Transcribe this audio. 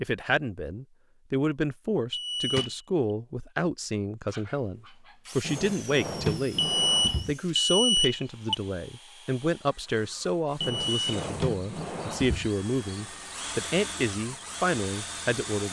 If it hadn't been, they would have been forced to go to school without seeing Cousin Helen, for she didn't wake till late. They grew so impatient of the delay, and went upstairs so often to listen at the door and see if she were moving, that Aunt Izzie finally had to order